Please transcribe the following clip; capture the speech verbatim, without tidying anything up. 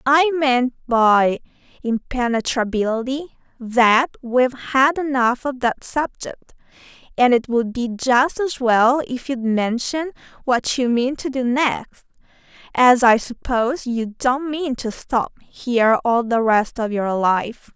I meant by impenetrability that we've had enough of that subject. And it would be just as well if you'd mention what you mean to do next, as I suppose you don't mean to stop here all the rest of your life.